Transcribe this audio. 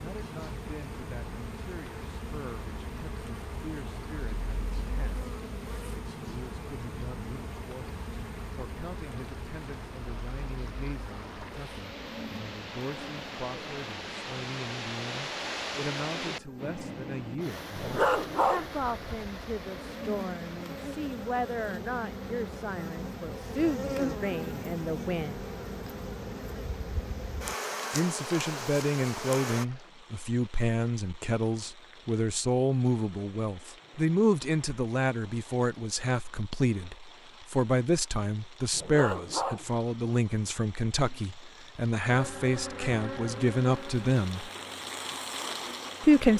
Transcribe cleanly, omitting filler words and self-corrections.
Had it not been for that interior spur which kept the clear spirit at its tent, Fitzools could have done little for him, for counting his attendance under Riney and Hazen, Kentucky, and under Dorsey, Crawford, and Slaney in Indiana, it amounted to less than a year. Step off into the storm and see whether or not your sirens will soothe the rain and the wind. Insufficient bedding and clothing, a few pans and kettles, were their sole movable wealth. They moved into the latter before it was half completed, for by this time the Sparrows had followed the Lincolns from Kentucky, and the half-faced camp was given up to them. Who can